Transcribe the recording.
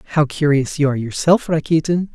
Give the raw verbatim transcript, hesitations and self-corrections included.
How curious you are yourself, Rakuten?